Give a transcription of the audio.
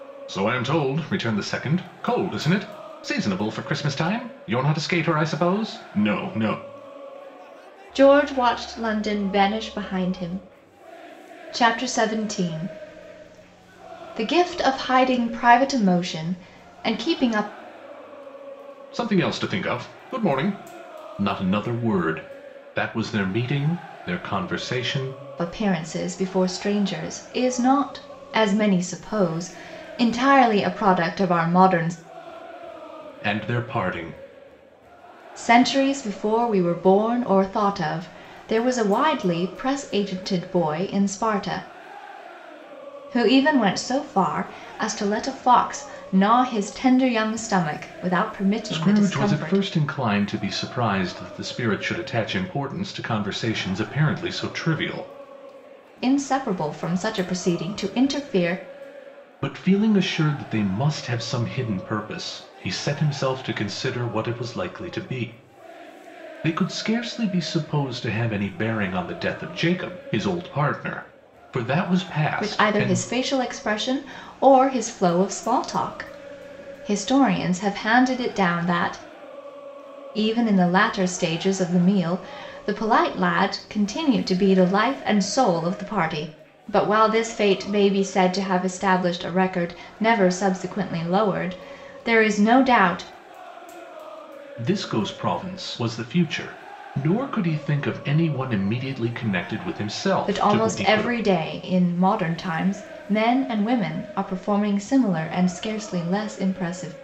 So I am told, returned the second. Cold, isn't it? Seasonable for Christmas time? You're not a skater, I suppose? No, no. George watched London vanish behind him. Chapter 17. The gift of hiding private emotion and keeping up... Something else to think of. Good morning. Not another word. That was their meeting, their conversation. Appearances before strangers is not, as many suppose, entirely a product of our modern... And their parting. Centuries before we were born or thought of, there was a widely press-agented boy in Sparta, who even went so far as to let a fox gnaw his tender young stomach without permitting the discomfort. Scrooge was at first inclined to be surprised that the spirit should attach importance to conversations apparently so trivial. Inseparable from such a proceeding to interfere. But feeling assured that they must have some hidden purpose, he set himself to consider what it was likely to be. They could scarcely be supposed to have any bearing on the death of Jacob, his old partner, for that was past. With either his facial expression or his flow of small talk. Historians have handed it down that, even in the latter stages of the meal, the polite lad continued to be the life and soul of the party. But while this fate may be said to have established a record never subsequently lowered, there is no doubt Visco's province was the future, nor could he think of anyone immediately connected with himself. But almost every day in modern times, men and women are performing similar and scarcely less impressive